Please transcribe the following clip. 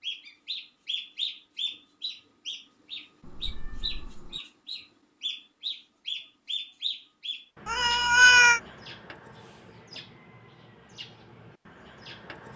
(no speech)